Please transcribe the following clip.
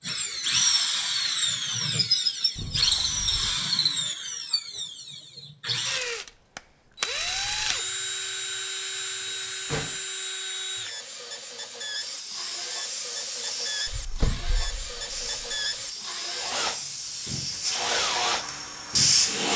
(no speech)